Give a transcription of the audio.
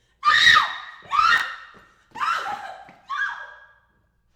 (no speech)